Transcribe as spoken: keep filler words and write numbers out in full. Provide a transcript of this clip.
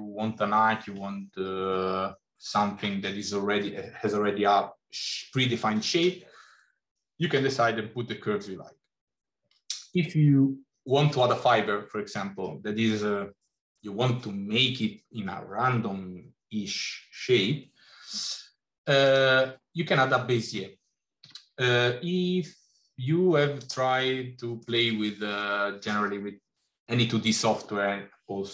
want an art, you want uh, something that is already has already a predefined shape, you can decide and put the curves you like. If you want to add a fiber, for example, that is uh, you want to make it in a random-ish shape, uh, you can add a Bezier. Uh, if you have tried to play with uh, generally with any two D software, also